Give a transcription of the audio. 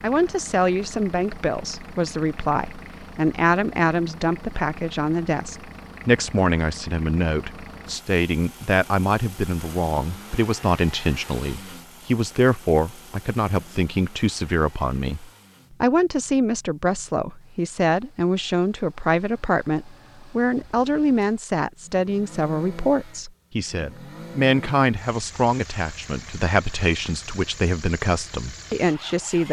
"I want to sell you some bank bills," was the reply, and Adam Adams dumped the package on the desk. Next morning I sent him a note stating that I might have been in the wrong, but it was not intentionally. He was therefore, I could not help thinking, too severe upon me. "I want to see Mr. Breslow," he said, and was shown to a private apartment where an elderly man sat studying several reports. He said, "Mankind have a strong attachment to the habitations to which they have been accustomed. And you see